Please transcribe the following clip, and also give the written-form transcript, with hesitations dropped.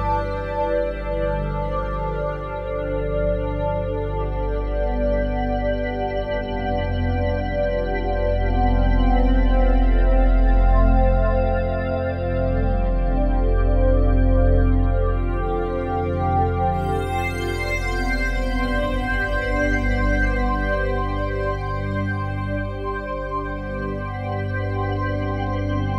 (no speech)